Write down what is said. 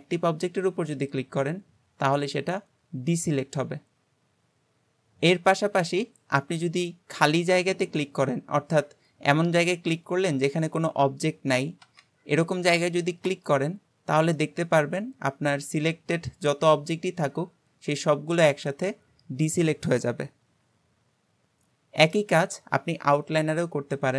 Active অবজেক্টের উপর যদি ক্লিক করেন তাহলে সেটা ডিসিলেক্ট হবে। এর পাশাপাশি আপনি যদি খালি জায়গাতে ক্লিক করেন, অর্থাৎ এমন জায়গায় ক্লিক করলেন যেখানে কোনো অবজেক্ট নাই, এরকম জায়গায় যদি ক্লিক করেন তাহলে দেখতে পারবেন আপনার সিলেক্টেড যত অবজেক্টই থাকুক সেই সবগুলো একসাথে ডিসিলেক্ট হয়ে যাবে। একই কাজ আপনি আউটলাইনারেও করতে পারেন।